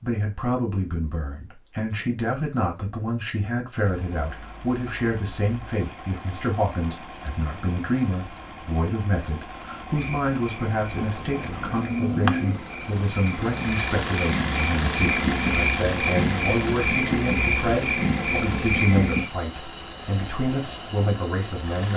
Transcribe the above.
They had probably been burned, and she doubted not that the ones she had ferreted out would have shared the same fate if Mr. Hawkins had not been a dreamer, void of method, whose mind was perhaps in a state of conflagration over some threatening speculation on the secret. I said, and while you were teaching them to pray, I was teaching them to fight. And between us, we'll make a race of men